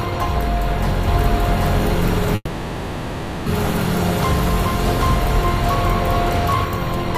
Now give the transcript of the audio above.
(no speech)